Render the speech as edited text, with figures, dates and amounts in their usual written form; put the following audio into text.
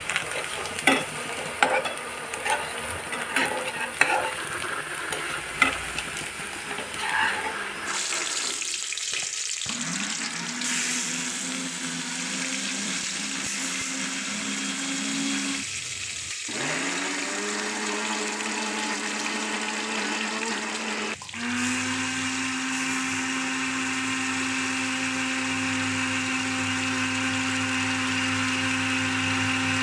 (no speech)